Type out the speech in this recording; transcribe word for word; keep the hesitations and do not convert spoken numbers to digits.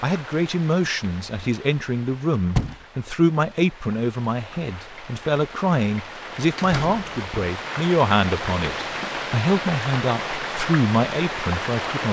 I had great emotions at his entering the room, and threw my apron over my head, and fell a-crying, as if my heart would break. "Lay your hand upon it." I held my hand up through my apron, for I could not